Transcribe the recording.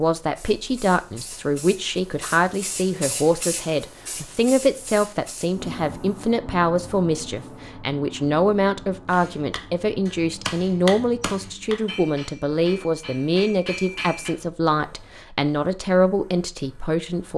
was that pitchy darkness through which she could hardly see her horse's head, a thing of itself that seemed to have infinite powers for mischief, and which no amount of argument ever induced any normally constituted woman to believe was the mere negative absence of light, and not a terrible entity potent for